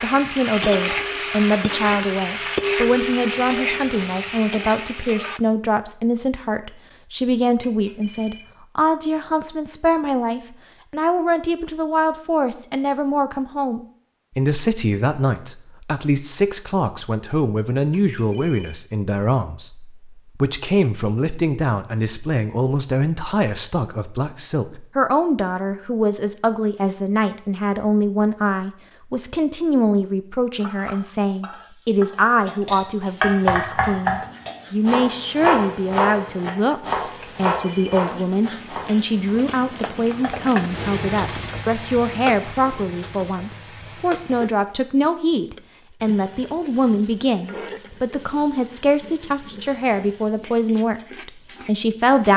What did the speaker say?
The huntsman obeyed, and led the child away. But when he had drawn his hunting knife and was about to pierce Snowdrop's innocent heart, she began to weep and said, "Ah, dear huntsman, spare my life, and I will run deep into the wild forest and never more come home." In the city that night, at least 6 clerks went home with an unusual weariness in their arms, which came from lifting down and displaying almost their entire stock of black silk. Her own daughter, who was as ugly as the night and had only one eye, was continually reproaching her and saying, "It is I who ought to have been made queen." "You may surely be allowed to look," answered the old woman, and she drew out the poisoned comb and held it up. "Dress your hair properly for once." Poor Snowdrop took no heed, and let the old woman begin, but the comb had scarcely touched her hair before the poison worked, and she fell down